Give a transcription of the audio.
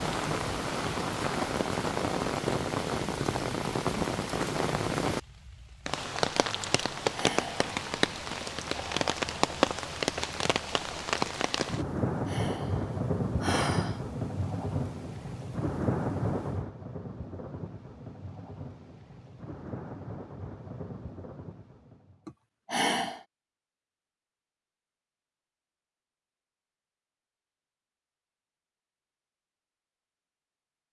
(no speech)